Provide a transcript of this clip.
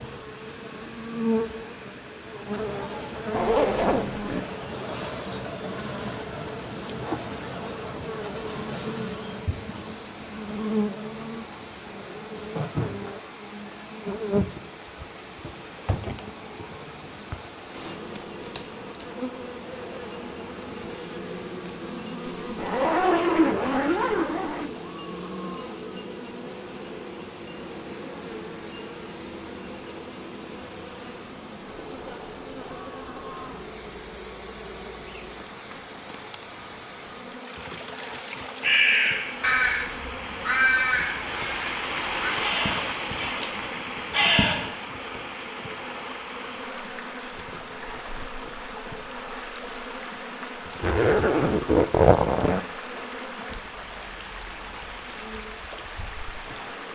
(no speech)